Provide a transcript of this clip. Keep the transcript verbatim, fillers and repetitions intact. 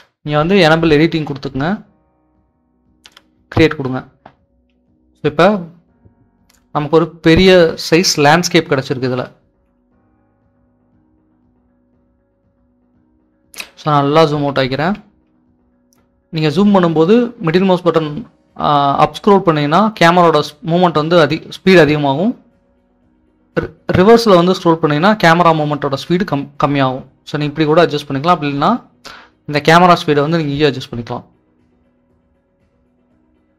நீங்கள் வந்து enable editing கொடுத்துக்குங்க, create கொடுங்க. ஸோ இப்போ நமக்கு ஒரு பெரிய சைஸ் லேண்ட்ஸ்கேப் கிடச்சிருக்கு இதில். ஸோ நான் நல்லா ஜூம் அவுட் ஆகிக்கிறேன். நீங்கள் ஜூம் பண்ணும்போது மிடில் மவுஸ் பட்டன் அப் ஸ்க்ரோல் பண்ணிங்கன்னா கேமராவோட மூமெண்ட் வந்து அதிக ஸ்பீடு அதிகமாகும். ரிவர்ஸில் வந்து ஸ்க்ரோல் பண்ணிங்கன்னா கேமரா மூமெண்ட்டோட ஸ்பீடு கம் கம்மியாகும். ஸோ நீங்கள் இப்படி கூட அட்ஜஸ்ட் பண்ணிக்கலாம். அப்படி இல்லைன்னா இந்த கேமரா ஸ்பீடை வந்து நீங்கள் ஈஸியாக அட்ஜஸ்ட் பண்ணிக்கலாம்.